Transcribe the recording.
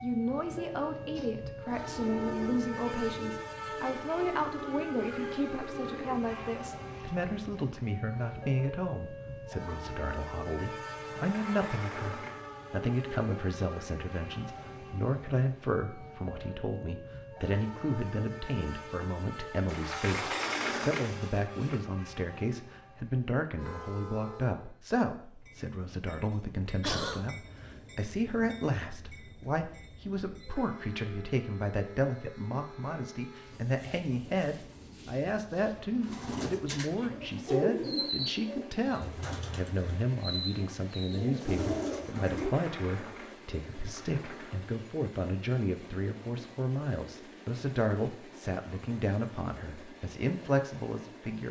You noisy old idiot, cried Simone, losing all patience. I'll throw you out of the window if you keep up such a cram like this. It matters little to me her not being at home, said Rosa Dartle haughtily. I know nothing of her. Nothing had come of her zealous interventions, nor could I infer, from what he told me, that any clue had been obtained for a moment to Emily's fate. Several of the back windows on the staircase had been darkened or wholly blocked up. So, said Rosa Dartle with a contemptuous laugh, I see her at last. Why, he was a poor creature you take him by that delicate mock modesty and that hanging head. I asked that too, but it was more, she said, than she could tell. I have known him, on reading something in the newspaper that might apply to her, take up his stick and go forth on a journey of 3 or 4 score miles. Rosa Dartle sat looking down upon her, as inflexible as a figure